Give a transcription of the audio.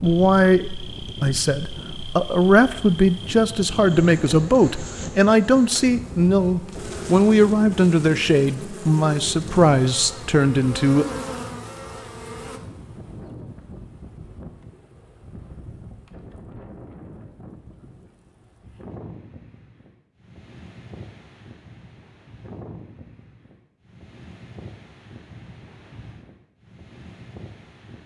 Why, I said, a raft would be just as hard to make as a boat, and I don't see... No, when we arrived under their shade, my surprise turned into...